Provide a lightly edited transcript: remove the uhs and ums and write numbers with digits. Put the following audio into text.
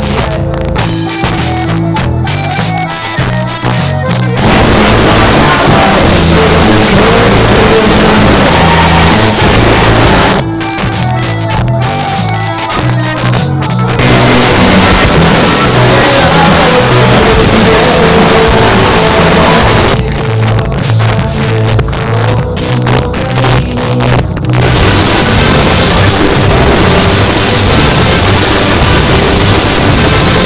(no speech)